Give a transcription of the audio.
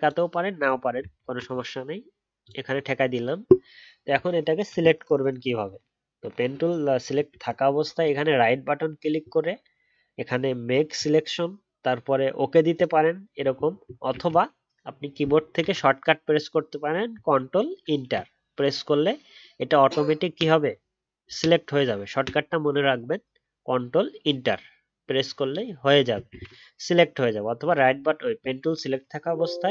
ঠেকাতেও পারেন নাও পারেন, কোনো সমস্যা নেই। এখানে ঠেকাই দিলাম। তো এখন এটাকে সিলেক্ট করবেন কিভাবে? তো পেন টুল সিলেক্ট থাকা অবস্থায় এখানে রাইট বাটন ক্লিক করে এখানে মেক সিলেকশন, তারপরে ওকে দিতে পারেন এরকম, অথবা আপনি কিবোর্ড থেকে শর্টকাট প্রেস করতে পারেন, কন্ট্রোল ইন্টার প্রেস করলে এটা অটোমেটিক কি হবে? সিলেক্ট হয়ে যাবে। শর্টকাটটা মনে রাখবেন, কন্ট্রোল ইন্টার প্রেস করলেই হয়ে যাবে, সিলেক্ট হয়ে যাবে। অথবা right button pen tool select থাকা অবস্থায়